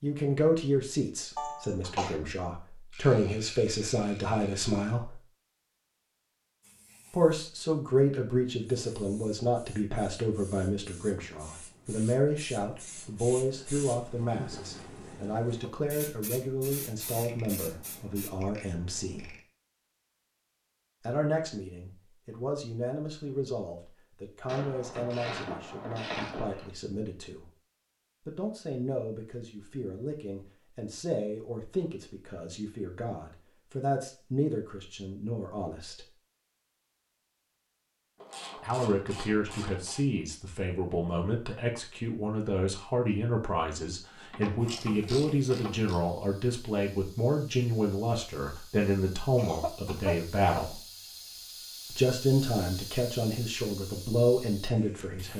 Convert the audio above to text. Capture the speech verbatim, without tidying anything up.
You can go to your seats, said Mister Grimshaw, turning his face aside to hide a smile. Of course, so great a breach of discipline was not to be passed over by Mister Grimshaw. With a merry shout, the boys threw off their masks, and I was declared a regularly installed member of the R M C. At our next meeting, it was unanimously resolved that Conway's animosity should not be quietly submitted to. But don't say no because you fear a licking, and say or think it's because you fear God, for that's neither Christian nor honest. Alaric appears to have seized the favorable moment to execute one of those hardy enterprises in which the abilities of a general are displayed with more genuine luster than in the tumult of a day of battle. Just in time to catch on his shoulder the blow intended for his head.